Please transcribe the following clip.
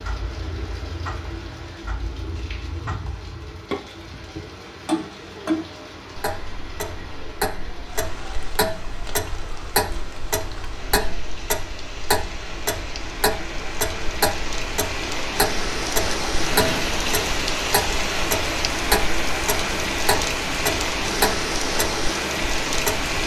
(no speech)